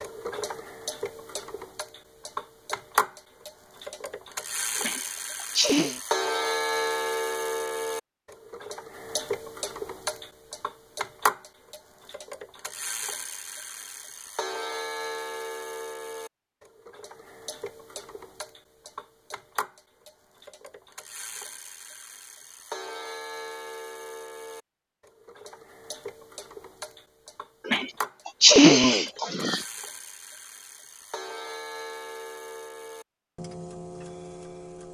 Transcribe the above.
(no speech)